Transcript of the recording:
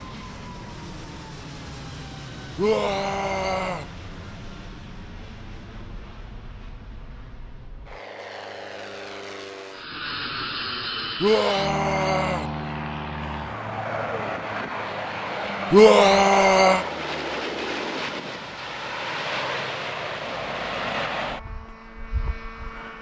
Uah! Uah! Uah!